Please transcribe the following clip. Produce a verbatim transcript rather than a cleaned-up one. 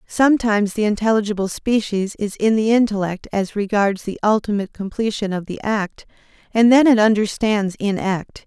Sometimes the intelligible species is in the intellect as regards the ultimate completion of the act, and then it understands in act.